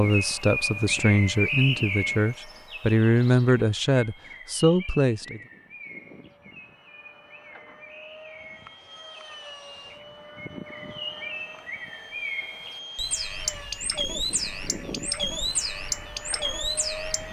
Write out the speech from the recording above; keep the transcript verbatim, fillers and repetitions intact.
the steps of the stranger into the church, but he remembered a shed so placed